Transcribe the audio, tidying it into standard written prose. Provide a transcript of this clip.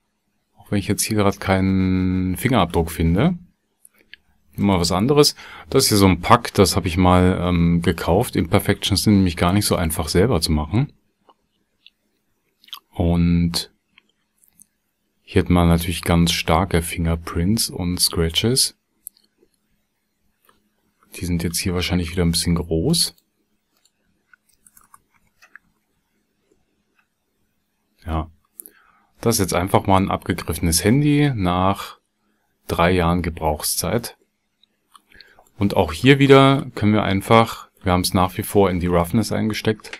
Auch wenn ich jetzt hier gerade keinen Fingerabdruck finde. Mal was anderes. Das ist hier so ein Pack, das habe ich mal gekauft. Imperfections sind nämlich gar nicht so einfach selber zu machen. Und hier hat man natürlich ganz starke Fingerprints und Scratches. Die sind jetzt hier wahrscheinlich wieder ein bisschen groß. Ja. Das ist jetzt einfach mal ein abgegriffenes Handy nach 3 Jahren Gebrauchszeit. Und auch hier wieder können wir einfach, wir haben es nach wie vor in die Roughness eingesteckt,